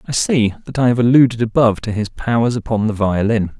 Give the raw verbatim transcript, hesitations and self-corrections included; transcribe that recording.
I see that I have alluded above to his powers upon the violin.